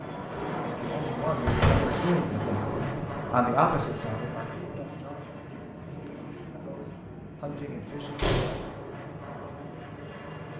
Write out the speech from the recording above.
Only one we've ever seen in reality. On the opposite side are people journeying through meadows, hunting and fishing for rabbits.